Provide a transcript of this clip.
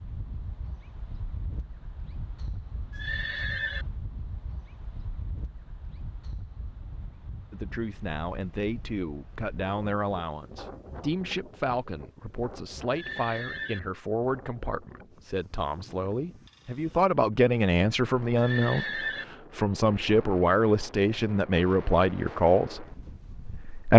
The truth now, and they too cut down their allowance. Steamship Falcon reports a slight fire in her forward compartment, said Tom slowly. Have you thought about getting an answer from the unknown? From some ship or wireless station that may reply to your calls?